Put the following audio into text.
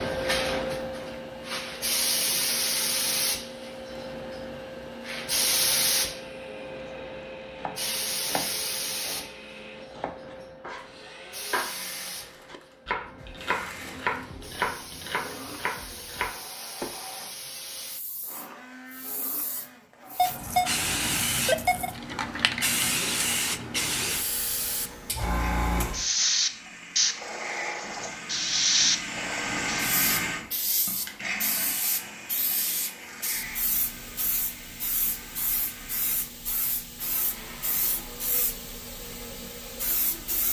(no speech)